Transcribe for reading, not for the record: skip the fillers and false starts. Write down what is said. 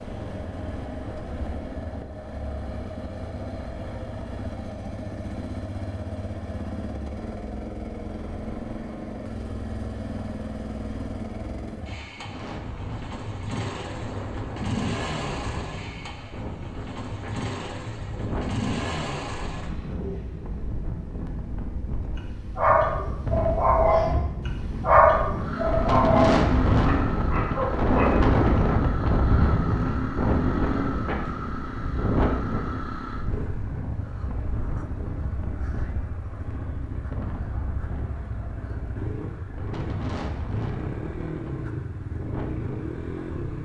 (no speech)